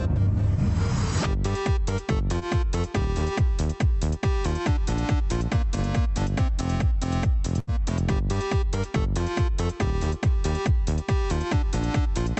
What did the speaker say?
(no speech)